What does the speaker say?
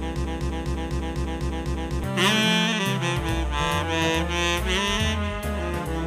(no speech)